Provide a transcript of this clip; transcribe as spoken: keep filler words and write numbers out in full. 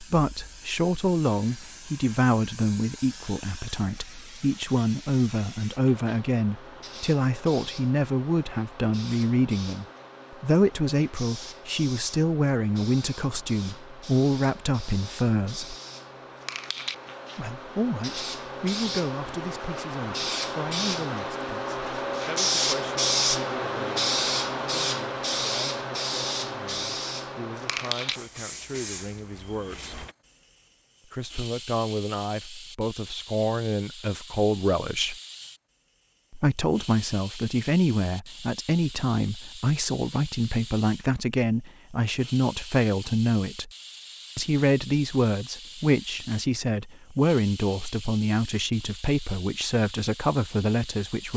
But, short or long, he devoured them with equal appetite, each one over and over again, till I thought he never would have done re-reading them. Though it was April, she was still wearing a winter costume, all wrapped up in furs. "Well, all right, we will go after this piece is over, for I know the last piece." That was the question on the table of William. For all he had said to Mary, he was inclined to account true the ring of his words. Crispin looked on with an eye both of scorn and of cold relish. I told myself that if anywhere, at any time, I saw writing paper like that again, I should not fail to know it. As he read these words, which, as he said, were endorsed upon the outer sheet of paper which served as a cover for the letters which